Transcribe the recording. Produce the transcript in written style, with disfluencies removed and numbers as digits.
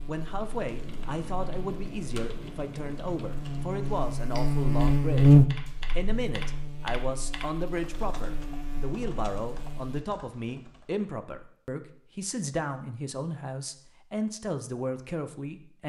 When halfway, I thought it would be easier if I turned over, for it was an awful long bridge. In a minute, I was on the bridge proper, the wheelbarrow on the top of me improper. He sits down in his own house and tells the world carefully